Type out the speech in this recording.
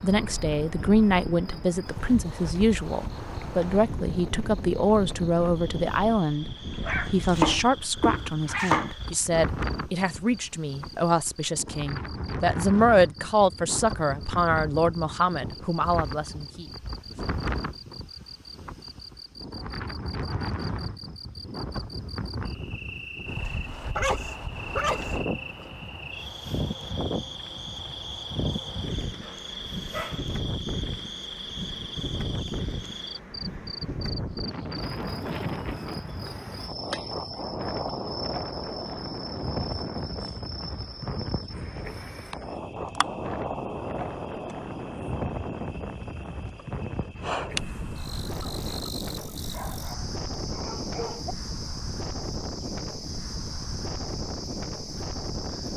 The next day, the Green Knight went to visit the princess as usual, but directly he took up the oars to row over to the island, he felt a sharp scratch on his hand. He said, "It hath reached me, O auspicious king, that Zumurrud called for succor upon our Lord Mohammed, whom Allah bless and keep."